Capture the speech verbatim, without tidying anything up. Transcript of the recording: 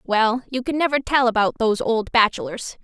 Well, you can never tell about those old bachelors.